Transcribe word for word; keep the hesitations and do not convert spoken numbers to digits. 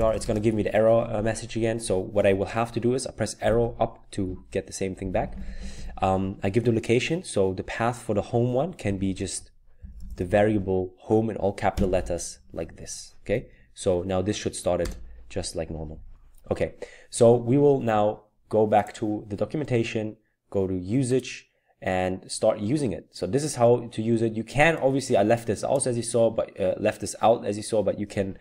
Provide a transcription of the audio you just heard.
it's going to give me the error uh, message again. So what I will have to do is I press arrow up to get the same thing back. Um, I give the location, so the path for the home one can be just the variable home in all capital letters like this. Okay, so now this should start it just like normal. Okay, so we will now go back to the documentation, go to usage, and start using it. So this is how to use it. You can obviously, I left this out as you saw, but uh, left this out as you saw, but you can